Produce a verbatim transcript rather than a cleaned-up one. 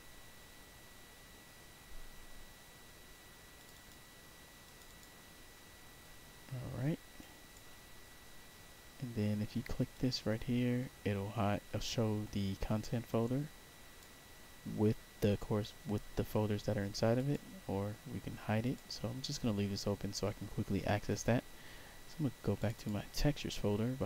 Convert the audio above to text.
Alright. And then if you click this right here, it'll hide, it'll show the content folder with the course with the folders that are inside of it, or we can hide it. So I'm just going to leave this open so I can quickly access that. So I'm going to go back to my textures folder.